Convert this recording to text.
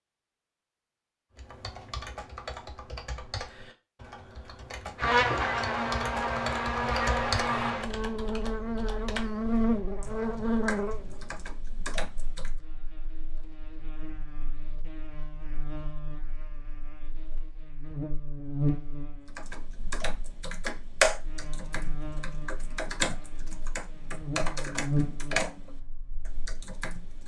(no speech)